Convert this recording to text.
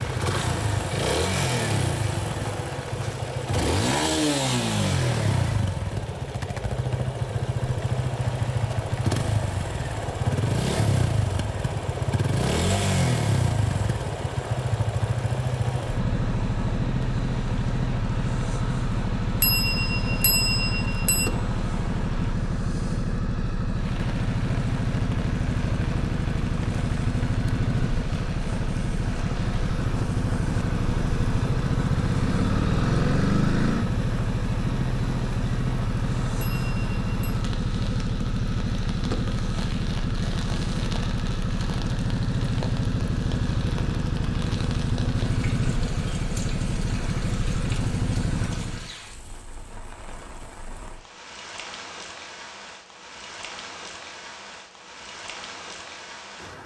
(no speech)